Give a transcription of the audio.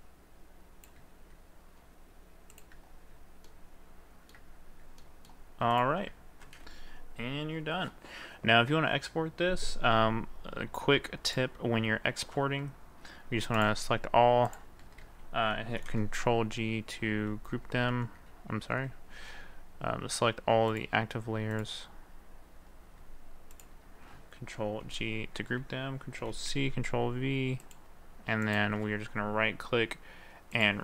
Alright, and you're done. Now if you want to export this, a quick tip when you're exporting, you just want to select all and hit Control-G to group them. Select all the active layers, Control-G to group them, Control-C, Control-V, and then we are just going to right click and